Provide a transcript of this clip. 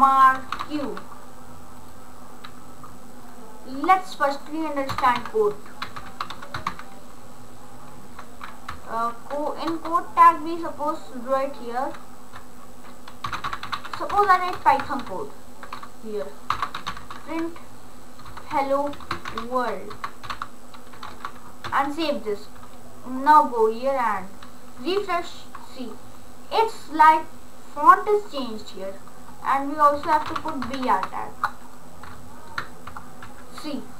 mark Q. Let's firstly understand quote. In quote tag we suppose write here. Suppose I write Python code here. Print hello world and save this. Now go here and refresh. See, it's like font is changed here, and we also have to put BR tag. See,